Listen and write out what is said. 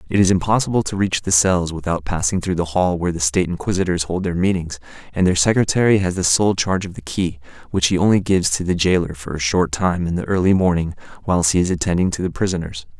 It is impossible to reach the cells without passing through the hall where the state inquisitors hold their meetings, and their secretary has the sole charge of the key, which he only gives to the jailer for a short time in the early morning whilst he is attending to the prisoners.